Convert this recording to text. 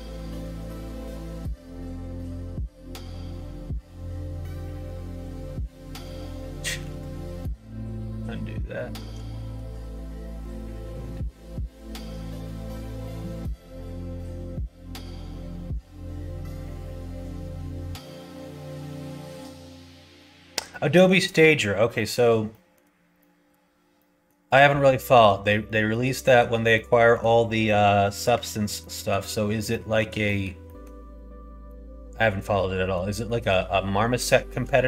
Undo that. Adobe Stager. Okay, so I haven't really followed. They released that when they acquire all the Substance stuff. So is it like a... I haven't followed it at all. Is it like a Marmoset competitor?